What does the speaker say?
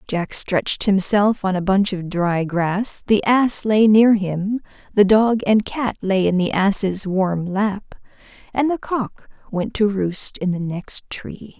Jack stretched himself on a bunch of dry grass. The ass lay near him, the dog and cat lay in the ass's warm lap, and the cock went to roost in the next tree.